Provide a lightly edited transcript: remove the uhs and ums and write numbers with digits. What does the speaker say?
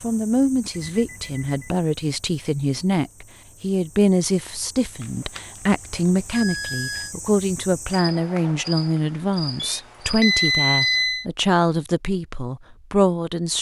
From the moment his victim had burrowed his teeth in his neck, he had been as if stiffened, acting mechanically, according to a plan arranged long in advance. 20 there, a child of the people, broad and